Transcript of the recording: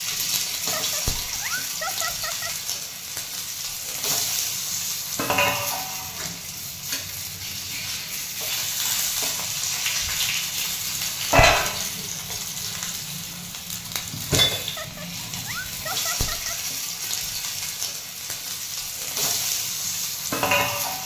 (no speech)